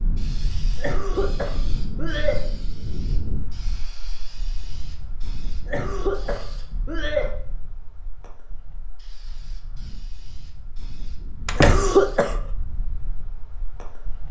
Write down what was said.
(no speech)